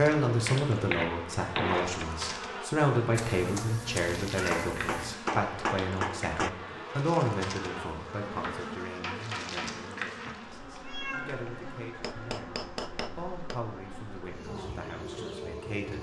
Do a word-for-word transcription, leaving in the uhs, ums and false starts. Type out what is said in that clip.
Pearl on the summit of the lawn sat motionless, surrounded by tables and chairs with their legs upwards, backed by an oak settle, and ornamented in front by pots of geranium and together with the cage of all probably from the windows of the house just vacated.